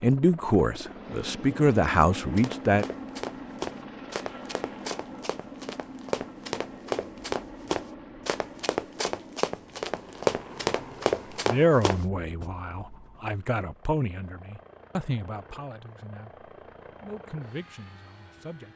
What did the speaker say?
In due course, the Speaker of the House reached that their own way while I've got a pony under me. Nothing about politics now. No convictions on the subject.